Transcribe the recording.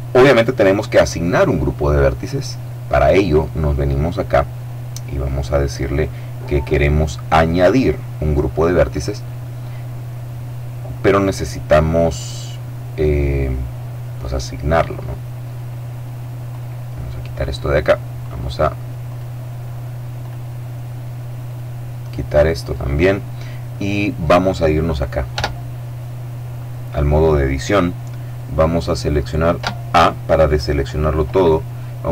Obviamente tenemos que asignar un grupo de vértices. Para ello nos venimos acá y vamos a decirle que queremos añadir un grupo de vértices, pero necesitamos pues asignarlo, ¿no? Vamos a quitar esto de acá, vamos a quitar esto también y vamos a irnos acá al modo de edición. Vamos a seleccionar A para deseleccionarlo todo.